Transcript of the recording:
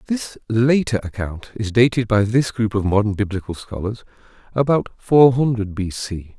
This later account is dated by this group of modern biblical scholars about 400 BC.